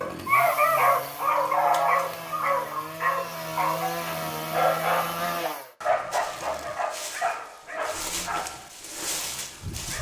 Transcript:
(no speech)